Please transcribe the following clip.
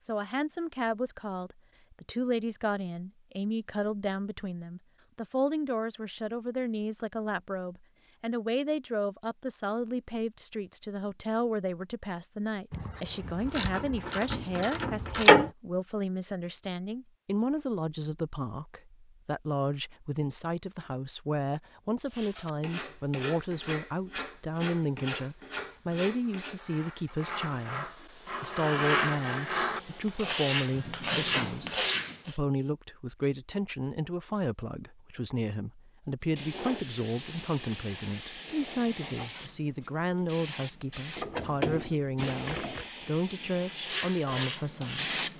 So a hansom cab was called. The two ladies got in. Amy cuddled down between them. The folding doors were shut over their knees like a lap-robe, and away they drove up the solidly paved streets to the hotel where they were to pass the night. "Is she going to have any fresh hair?" asked Katy, willfully misunderstanding. In one of the lodges of the park, that lodge within sight of the house where, once upon a time, when the waters were out down in Lincolnshire, my lady used to see the keeper's child, a stalwart man, the trooper formerly, was housed. The pony looked with great attention into a fire-plug which was near him, and appeared to be quite absorbed in contemplating it. What a sight it is to see the grand old housekeeper, harder of hearing now, going to church on the arm of her son.